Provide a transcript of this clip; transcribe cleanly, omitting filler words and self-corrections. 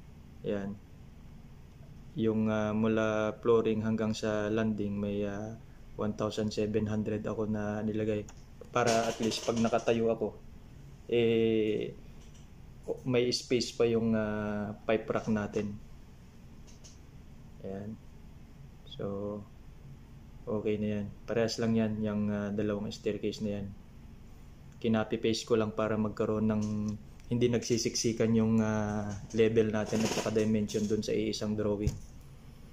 Ayan. Yung mula flooring hanggang sa landing may 1,700 ako na nilagay para at least pag nakatayo ako may space pa yung pipe rack natin. Ayan. So okay na yan. Parehas lang yan yung dalawang staircase na yan. Kinapi-paste ko lang para magkaroon ng hindi nagsisiksikan yung level natin at saka dimension dun sa iisang drawing.